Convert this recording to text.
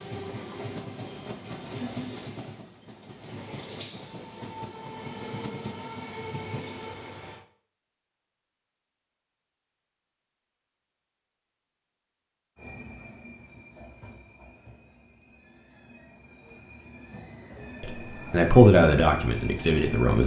And I pulled it out of the document and exhibited the Roman